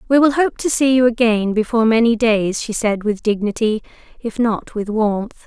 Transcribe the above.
"We will hope to see you again before many days," she said with dignity, if not with warmth.